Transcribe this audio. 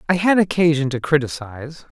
I had occasion to criticize,